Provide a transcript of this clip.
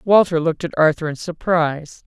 Walter looked at Arthur in surprise.